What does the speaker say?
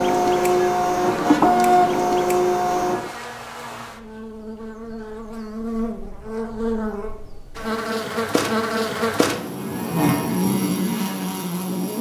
(no speech)